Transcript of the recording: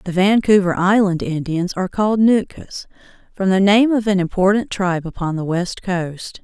The Vancouver Island Indians are called Nootkos, from the name of an important tribe upon the west coast.